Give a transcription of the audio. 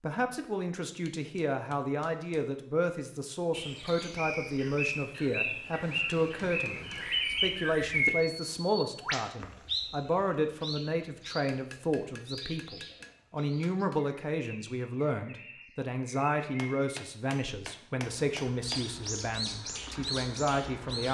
Perhaps it will interest you to hear how the idea that birth is the source and prototype of the emotion of fear happened to occur to me. Speculation plays the smallest part in it. I borrowed it from the native train of thought of the people. On innumerable occasions we have learned that anxiety neurosis vanishes when the sexual misuse is abandoned, due to anxiety from the